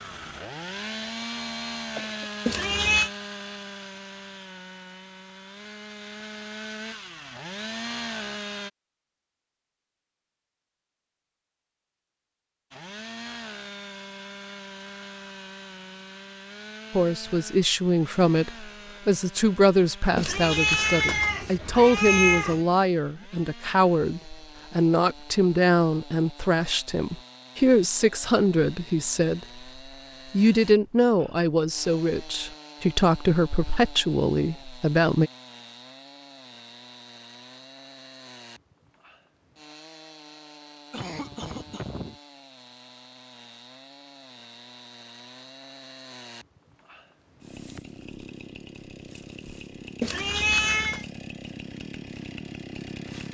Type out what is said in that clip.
Horse was issuing from it as the two brothers passed out of the study. I told him he was a liar and a coward, and knocked him down and thrashed him. "Here's 600, he said. "You didn't know I was so rich." She talked to her perpetually about me.